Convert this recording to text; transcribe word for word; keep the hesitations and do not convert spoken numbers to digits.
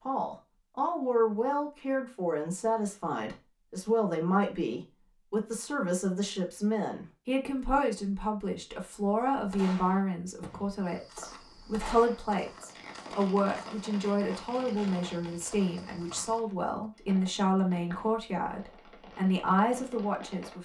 Paul. All were well cared for and satisfied, as well they might be, with the service of the ship's men. He had composed and published a flora of the environs of Cauteretz, with coloured plates, a work which enjoyed a tolerable measure of esteem and which sold well in the Charlemagne courtyard, and the eyes of the watchers were